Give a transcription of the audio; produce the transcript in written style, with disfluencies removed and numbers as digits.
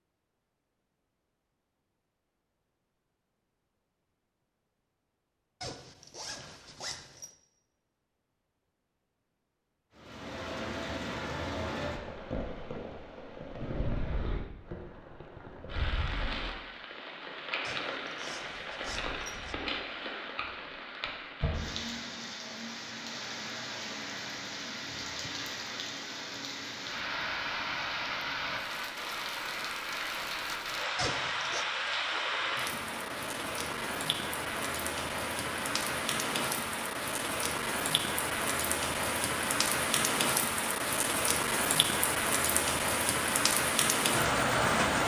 (no speech)